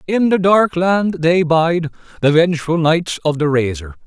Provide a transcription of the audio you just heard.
In the dark land they bide, the vengeful knights of the razor.